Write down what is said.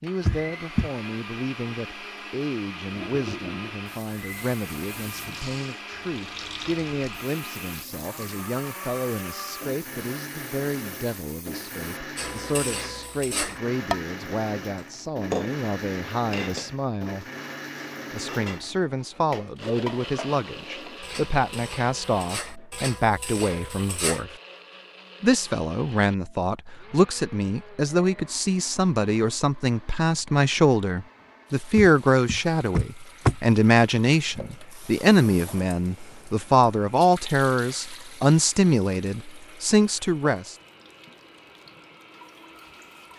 He was there before me, believing that age and wisdom can find a remedy against the pain of truth, giving me a glimpse of himself as a young fellow in a scrape that is the very devil of a scrape, the sort of scrape graybeards wag at solemnly while they hide a smile. A string of servants followed, loaded with his luggage. The Patna cast off and backed away from the wharf. This fellow, ran the thought, looks at me as though he could see somebody or something past my shoulder. The fear grows shadowy, and imagination, the enemy of men, the father of all terrors, unstimulated, sinks to rest